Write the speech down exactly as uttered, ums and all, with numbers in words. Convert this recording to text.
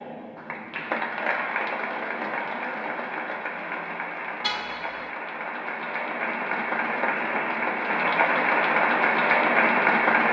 (no speech)